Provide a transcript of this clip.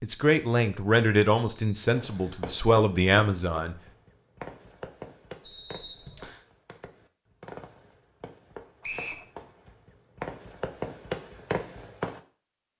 Its great length rendered it almost insensible to the swell of the Amazon.